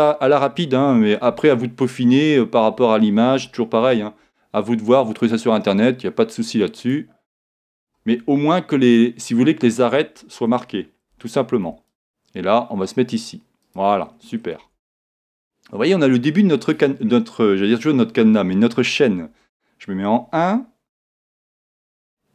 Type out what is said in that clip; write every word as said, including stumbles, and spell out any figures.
à la rapide, hein, mais après à vous de peaufiner euh, par rapport à l'image, toujours pareil, hein. À vous de voir, vous trouvez ça sur internet, il n'y a pas de souci là-dessus. Mais au moins que les, si vous voulez que les arêtes soient marquées, tout simplement. Et là, on va se mettre ici. Voilà, super. Vous voyez, on a le début de notre, notre j'allais dire toujours notre cadenas, mais notre chaîne. Je me mets en un.